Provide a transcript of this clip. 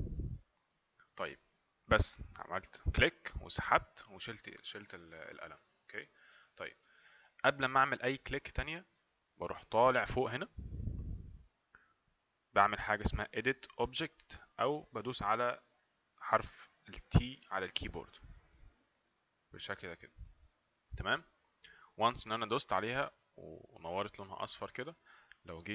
طيب بس عملت كليك وسحبت وشلت القلم. اوكي طيب قبل ما اعمل اي كليك تانية بروح طالع فوق هنا، بعمل حاجة اسمها edit object او بدوس على حرف التي على الكيبورد بالشكل ده كده. تمام. وانس ان انا دوست عليها ونورت لونها اصفر كده، لو جيت